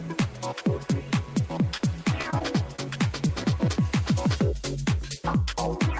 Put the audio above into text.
(no speech)